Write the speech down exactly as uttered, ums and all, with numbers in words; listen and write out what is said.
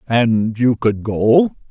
And you could go?